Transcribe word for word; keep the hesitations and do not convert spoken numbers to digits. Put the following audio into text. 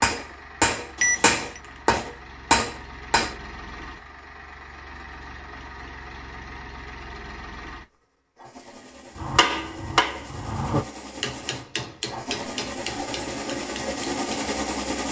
(no speech)